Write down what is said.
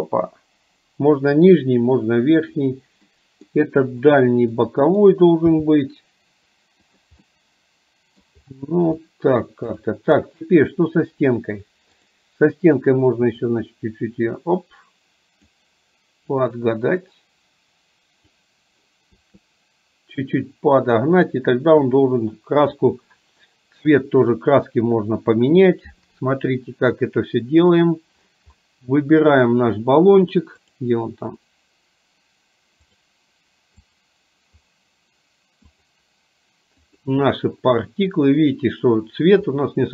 Можно нижний, можно верхний. Этот дальний боковой должен быть. Ну, так как-то. Так, теперь что со стенкой? Со стенкой можно еще, значит, чуть-чуть ее, оп, подгадать. Чуть-чуть подогнать, и тогда он должен краску, цвет тоже краски можно поменять. Смотрите, как это все делаем. Выбираем наш баллончик. Где он там? Наши партиклы. Видите, что цвет у нас не